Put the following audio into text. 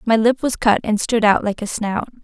My lip was cut and stood out like a snout.